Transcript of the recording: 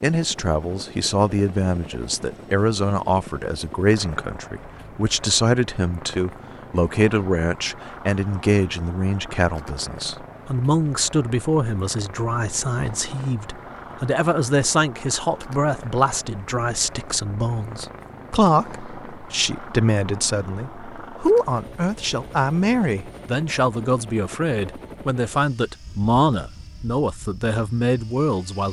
In his travels, he saw the advantages that Arizona offered as a grazing country, which decided him to locate a ranch and engage in the range cattle business. And Mung stood before him as his dry sides heaved, and ever as they sank, his hot breath blasted dry sticks and bones. "Clark," she demanded suddenly, "who on earth shall I marry? Then shall the gods be afraid, when they find that Mana knoweth that they have made worlds while